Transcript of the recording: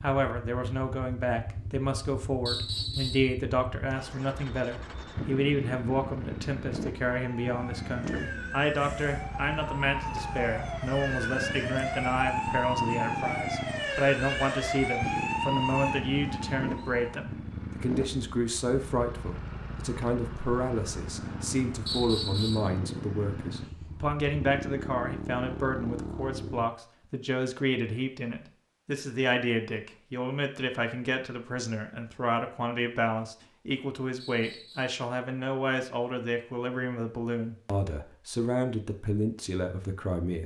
However, there was no going back. They must go forward. Indeed, the doctor asked for nothing better. He would even have welcomed a tempest to carry him beyond this country. Aye, Doctor, I am not the man to despair. No one was less ignorant than I of the perils of the enterprise. But I did not want to see them, from the moment that you determined to brave them. The conditions grew so frightful that a kind of paralysis seemed to fall upon the minds of the workers. Upon getting back to the car, he found it burdened with quartz blocks that Joe's greed had heaped in it. This is the idea, Dick. You'll admit that if I can get to the prisoner and throw out a quantity of ballast equal to his weight, I shall have in no wise altered the equilibrium of the balloon. Arda surrounded the peninsula of the Crimea